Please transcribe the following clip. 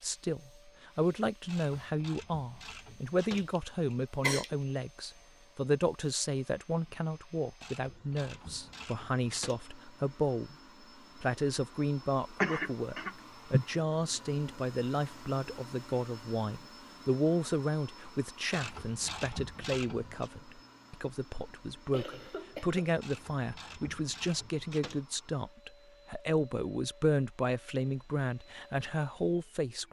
Still, I would like to know how you are, and whether you got home upon your own legs, for the doctors say that one cannot walk without nerves. For Honeysoft, her bowl, platters of green bark wifflework, a jar stained by the lifeblood of the god of wine. The walls around with chaff and spattered clay were covered. The neck of the pot was broken, putting out the fire, which was just getting a good start. Her elbow was burned by a flaming brand, and her whole face